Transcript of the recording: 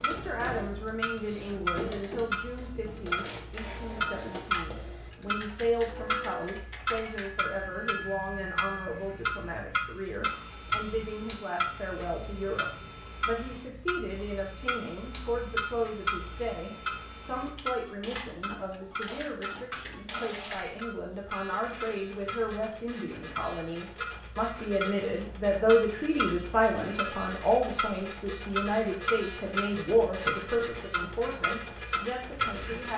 Mr. Adams remained in England until June 15, 1817, when he sailed from Cowes, closing forever his long and honorable diplomatic career, and bidding his last farewell to Europe. But he succeeded in obtaining, towards the close of his stay, some slight remission of the severe restrictions placed by England upon our trade with her West Indian colonies. Must be admitted that though the treaty was silent upon all the points which the United States had made war for the purpose of enforcing, yet the country had